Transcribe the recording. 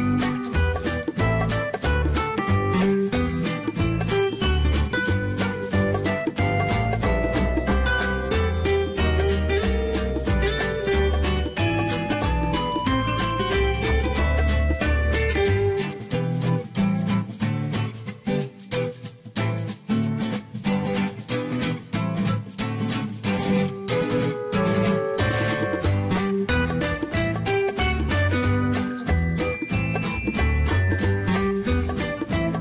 (no speech)